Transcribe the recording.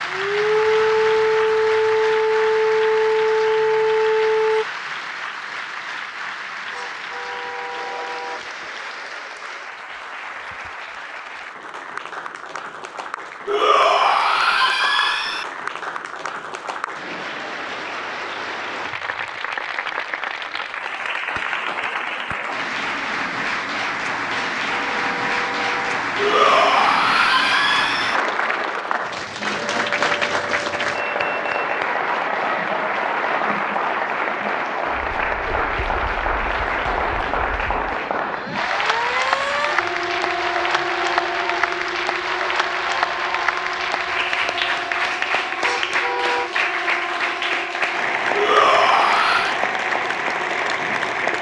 (no speech)